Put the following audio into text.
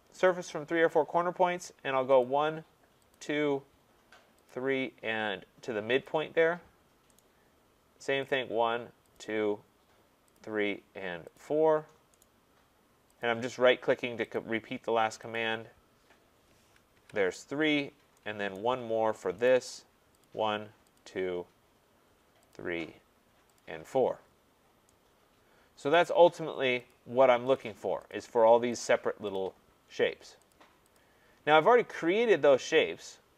surface from 3 or 4 corner points, and I'll go 1, 2, 3, and to the midpoint there. Same thing, 1, 2, 3, and 4. And I'm just right-clicking to repeat the last command. There's 3, and then 1 more for this. 1, 2, 3, and 4. So that's ultimately what I'm looking for, is for all these separate little shapes. Now I've already created those shapes,